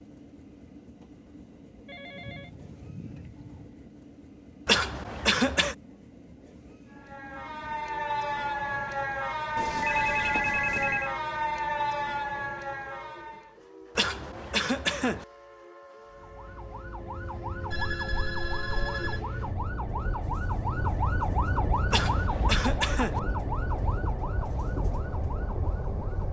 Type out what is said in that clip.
(no speech)